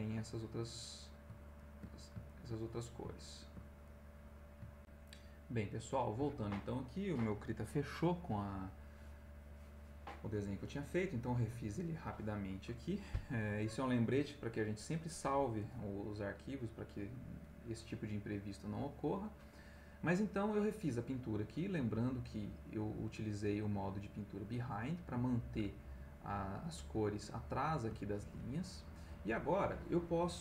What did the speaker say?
tem essas outras cores. Bem, pessoal, voltando então aqui, o meu Krita fechou com o desenho que eu tinha feito, então eu refiz ele rapidamente aqui. Isso é um lembrete para que a gente sempre salve os arquivos, para que esse tipo de imprevisto não ocorra. Mas então eu refiz a pintura aqui, lembrando que eu utilizei o modo de pintura behind para manter as cores atrás aqui das linhas. E agora eu posso